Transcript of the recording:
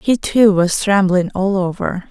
He too was trembling all over.